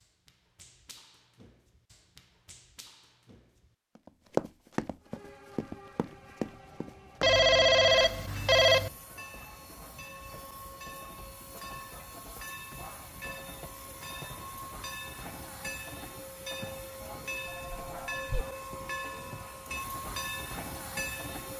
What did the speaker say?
(no speech)